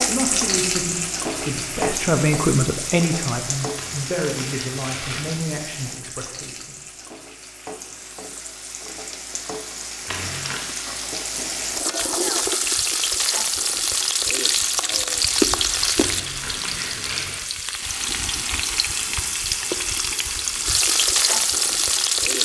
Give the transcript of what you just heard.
It's best travelling equipment of any type and invariably gives a life with more reactions expressed easily.